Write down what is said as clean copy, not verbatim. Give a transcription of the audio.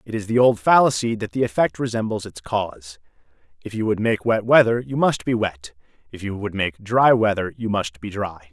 It is the old fallacy that the effect resembles its cause. If you would make wet weather, you must be wet. If you would make dry weather, you must be dry.